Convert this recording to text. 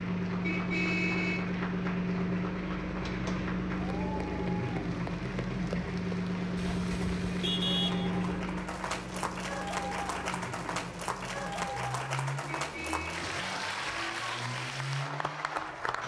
(no speech)